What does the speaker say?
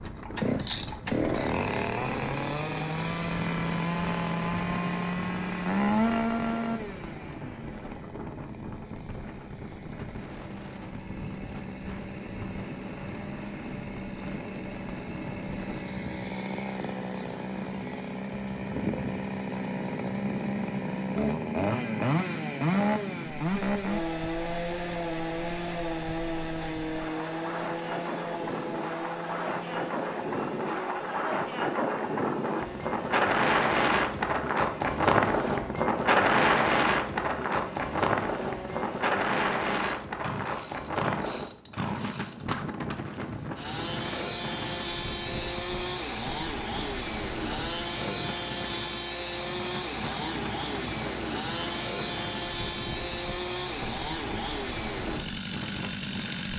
(no speech)